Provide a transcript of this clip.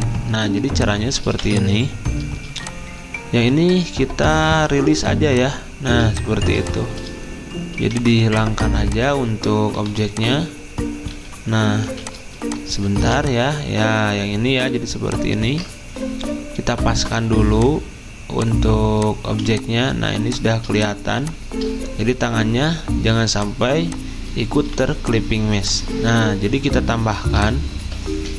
Nah, jadi caranya seperti ini. Yang ini kita rilis aja ya. Nah, seperti itu. Jadi dihilangkan aja untuk objeknya. Nah, sebentar ya. Ya, yang ini ya, jadi seperti ini. Kita paskan dulu untuk objeknya. Nah, ini sudah kelihatan. Jadi tangannya jangan sampai ikut terclipping mesh. Nah, jadi kita tambahkan